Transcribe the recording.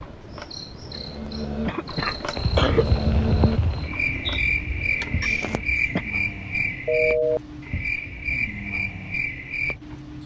(no speech)